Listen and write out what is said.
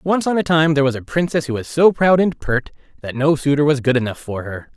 Once on a time, there was a princess who was so proud and pert that no suitor was good enough for her.